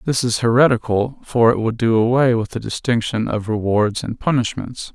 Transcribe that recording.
This is heretical, for it would do away with the distinction of rewards and punishments.